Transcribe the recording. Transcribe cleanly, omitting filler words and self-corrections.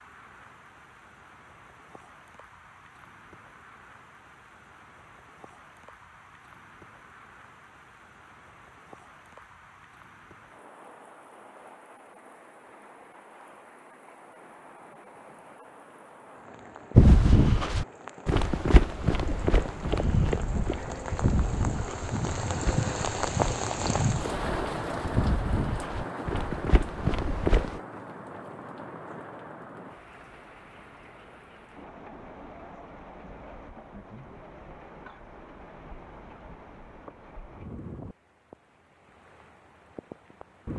(no speech)